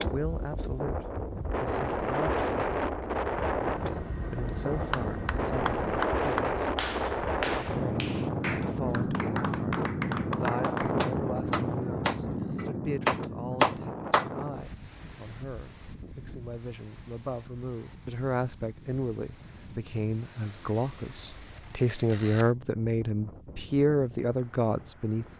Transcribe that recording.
Will Absolute can sing for octave, but in so far as something fails, refrain, to fall into one part, with eyes upon the everlasting wheels, stood Beatrice all intent, and I, on her, fixing my vision from above removed, but her aspect inwardly became as Glaucus, tasting of the herb that made him peer of the other gods beneath